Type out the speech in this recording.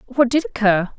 What did occur?